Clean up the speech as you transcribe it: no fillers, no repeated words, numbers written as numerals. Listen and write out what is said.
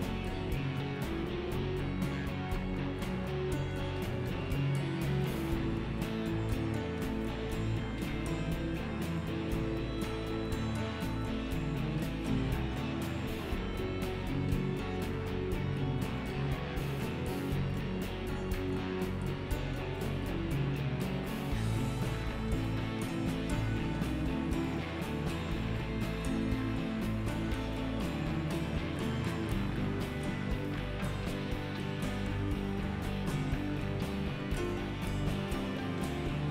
(no speech)